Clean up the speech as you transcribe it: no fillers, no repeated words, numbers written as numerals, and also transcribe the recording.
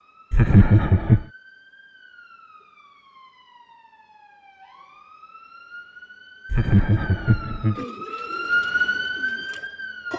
(no speech)